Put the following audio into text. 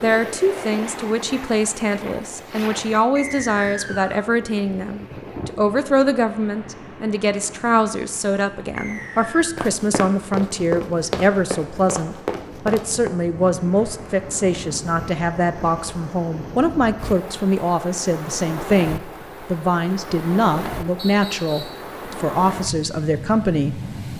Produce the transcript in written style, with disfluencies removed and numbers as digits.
There are two things to which he plays Tantalus, and which he always desires without ever attaining them: to overthrow the government, and to get his trousers sewed up again. Our first Christmas on the frontier was ever so pleasant, but it certainly was most vexatious not to have that box from home. One of my clerks from the office said the same thing. The vines did not look natural for officers of their company.